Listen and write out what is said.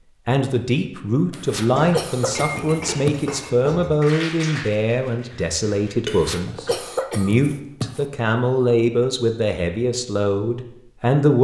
and the deep root of life and sufferance make its firm abode in bare and desolated bosoms. Mute the camel labours with the heaviest load, and the